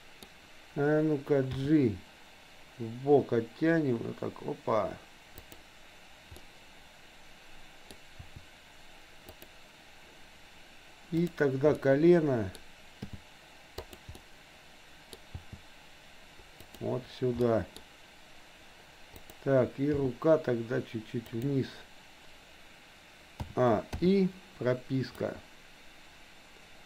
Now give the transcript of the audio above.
А ну-ка, G. В бок оттянем. Вот так, опа. И тогда колено вот сюда. Так, и рука тогда чуть-чуть вниз. И прописка.